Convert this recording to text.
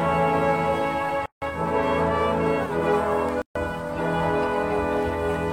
(no speech)